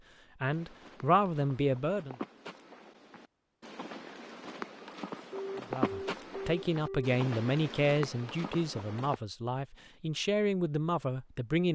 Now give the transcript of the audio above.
and rather than be a burden, taking up again the many cares and duties of a mother's life in sharing with the mother the bringing